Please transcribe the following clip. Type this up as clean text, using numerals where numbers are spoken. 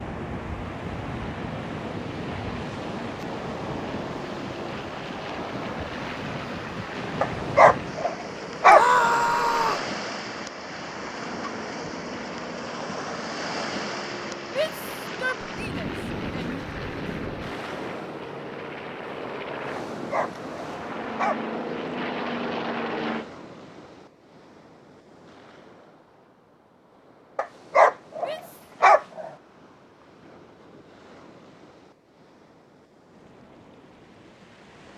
(no speech)